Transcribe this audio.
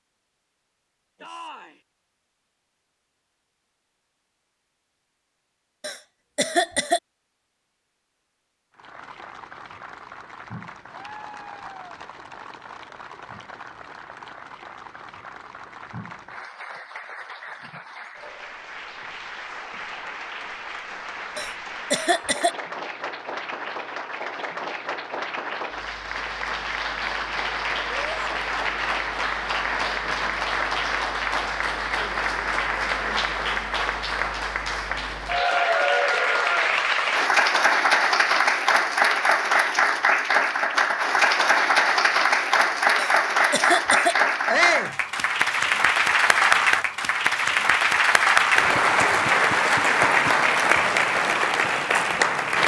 Die!